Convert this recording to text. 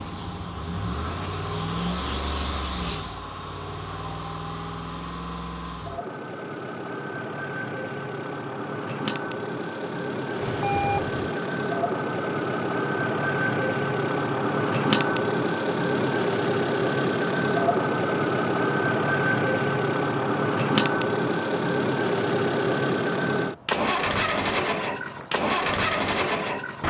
(no speech)